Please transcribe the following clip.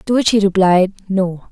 To which he replied, "No."